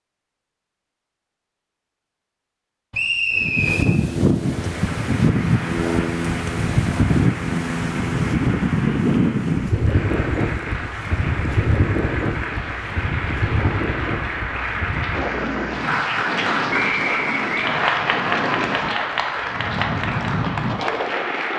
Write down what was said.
(no speech)